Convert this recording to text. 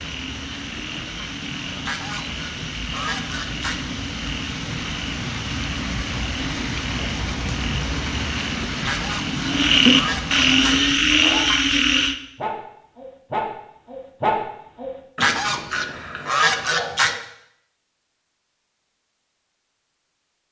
(no speech)